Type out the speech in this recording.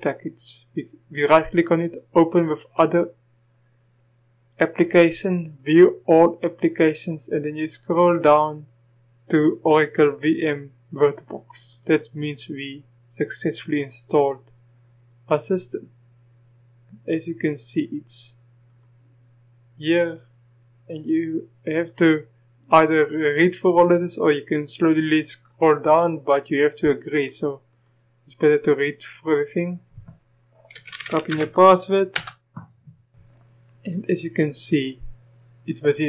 package. We right click on it, open with other application, view all applications, and then you scroll down to Oracle VM VirtualBox. That means we successfully installed our system. As you can see, it's here, and you have to either read through all of this or you can slowly scroll down, but you have to agree, so it's better to read through everything. Copy your password, and as you can see, it's busy